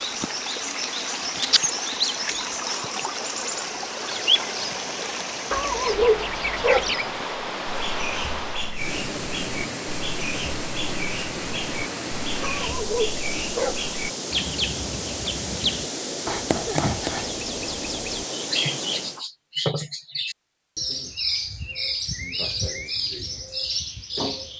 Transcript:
(no speech)